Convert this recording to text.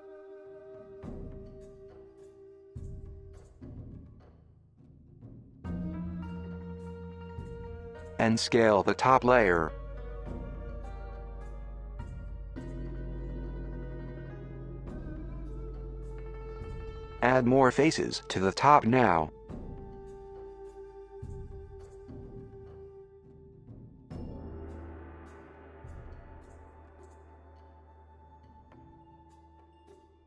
And scale the top layer. Add more faces to the top now.